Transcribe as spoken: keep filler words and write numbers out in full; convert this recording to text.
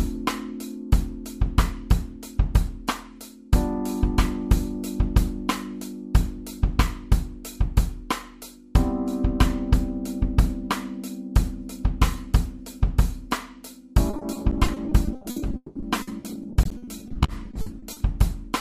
(no speech)